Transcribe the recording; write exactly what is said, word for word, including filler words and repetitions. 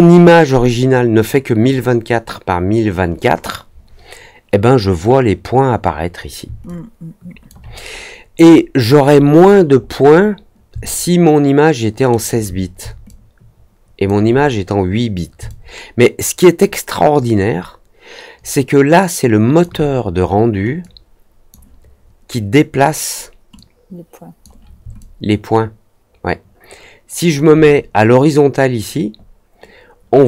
Une image originale ne fait que mille vingt-quatre par mille vingt-quatre, eh ben je vois les points apparaître ici. Et j'aurai moins de points si mon image était en seize bits. Et mon image est en huit bits. Mais ce qui est extraordinaire, c'est que là, c'est le moteur de rendu qui déplace les points. Les points. Ouais. Si je me mets à l'horizontale ici, on